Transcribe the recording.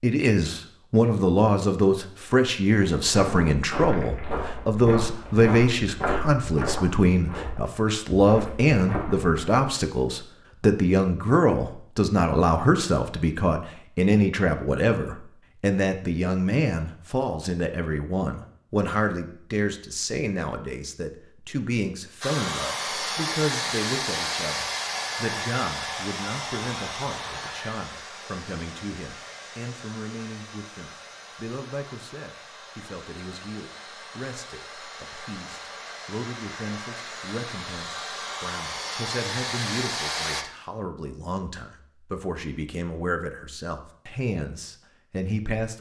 It is one of the laws of those fresh years of suffering and trouble, of those vivacious conflicts between a first love and the first obstacles, that the young girl does not allow herself to be caught in any trap whatever, and that the young man falls into every one. One hardly dares to say nowadays that two beings fell in love because they looked at each other, that God would not prevent the heart of the child from coming to him and from remaining with him. Beloved by Cosette, he felt that he was healed, rested, appeased, loaded with benefits, recompense, crowned. Cosette had been beautiful for a tolerably long time before she became aware of it herself. Hands, and he passed